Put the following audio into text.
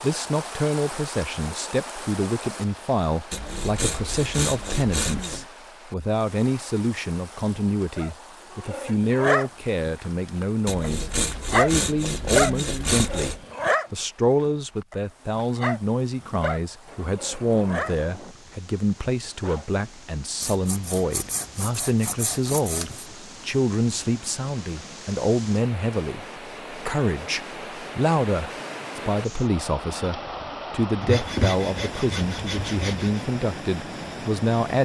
This nocturnal procession stepped through the wicket in file like a procession of penitents, without any solution of continuity, with a funereal care to make no noise, gravely, almost gently. The strollers, with their 1,000 noisy cries, who had swarmed there, had given place to a black and sullen void. Master Nicholas is old. Children sleep soundly, and old men heavily. Courage! Louder! By the police officer, to the death bell of the prison to which he had been conducted, was now added